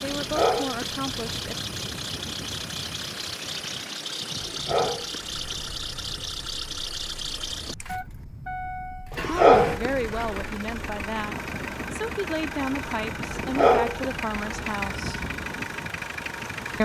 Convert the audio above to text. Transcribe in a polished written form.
They were both more accomplished Paul knew very well what he meant by that, so he laid down the pipes and went back to the farmer's house.